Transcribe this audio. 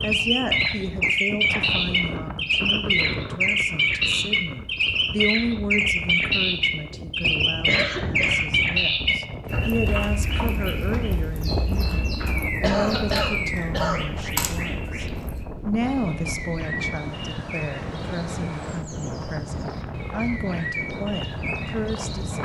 As yet, he had failed to find the opportunity of addressing to Sydney the only words of encouragement he could allow to pass his lips. He had asked for her earlier in the evening, and nobody could tell him where she was. "Now," the spoiled child declared, addressing the company present, "I'm going to play. First is